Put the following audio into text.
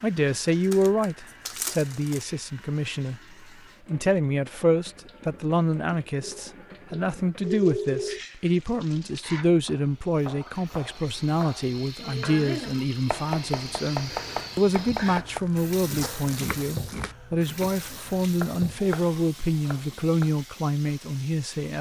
"I dare say you were right," said the Assistant Commissioner, "in telling me at first that the London anarchists had nothing to do with this. A department is to those it employs a complex personality with ideas and even fads of its own. It was a good match from a worldly point of view, but his wife formed an unfavourable opinion of the colonial climate on hearsay